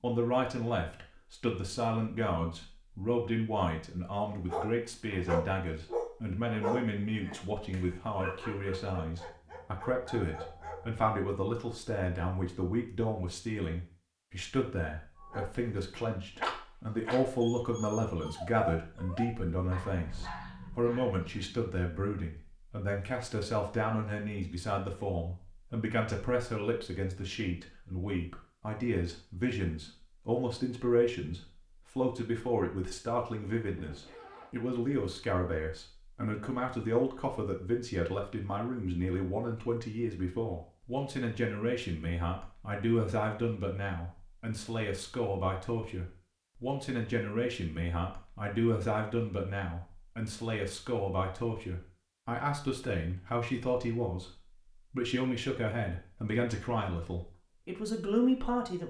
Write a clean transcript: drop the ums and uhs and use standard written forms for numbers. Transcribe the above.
On the right and left stood the silent guards, robed in white and armed with great spears and daggers, and men and women mute watching with hard, curious eyes. I crept to it, and found it was the little stair down which the weak dawn was stealing. She stood there, her fingers clenched, and the awful look of malevolence gathered and deepened on her face. For a moment she stood there brooding, and then cast herself down on her knees beside the form, and began to press her lips against the sheet and weep. Ideas, visions, almost inspirations, floated before it with startling vividness. It was Leo's Scarabaeus, and had come out of the old coffer that Vincy had left in my rooms nearly 21 years before. Once in a generation, mayhap, I do as I've done but now, and slay a score by torture. Once in a generation, mayhap, I do as I've done but now, and slay a score by torture. I asked Ustane how she thought he was, but she only shook her head and began to cry a little. It was a gloomy party that